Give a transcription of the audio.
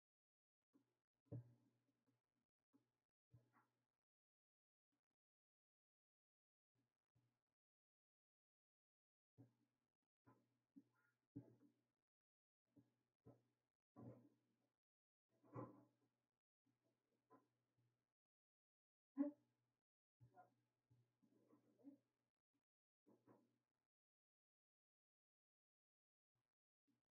(no speech)